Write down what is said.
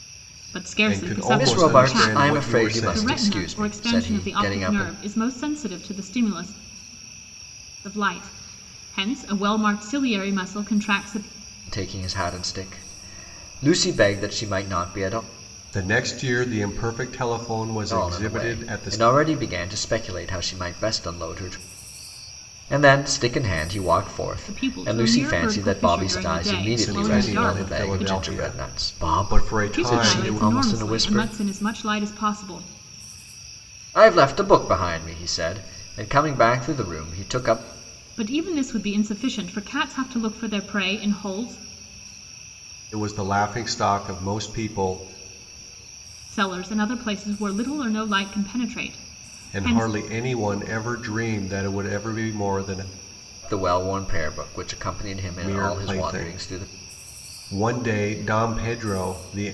But scarcely perceptible. Miss Robarts, I am afraid you must excuse me, said he, getting up. The retina, or expansion of the optic nerve, is most sensitive to the stimulus of light. Hence, a well-marked ciliary muscle contracts the... Taking his hat and stick. Lucy begged that she might not be at all. The next year, the imperfect telephone was exhibited at the... and already began to speculate how she might best unload her... And then, stick in hand, he walked forth, and Lucy fancied that Bobby's eyes immediately rested on the bag of gingerbread nuts. Bob, but for a time, said she, almost in a whisper, and lets in as much light as possible. I've left a book behind me, he said, and coming back through the room, he took up... But even this would be insufficient, for cats have to look for their prey in holes. It was the laughingstock of most people. Cellars and other places where little or no light can penetrate. And hardly anyone ever dreamed that it would ever be more than the well-worn prayer book which accompanied him in all his wanderings through the... One day, Dom Pedro, the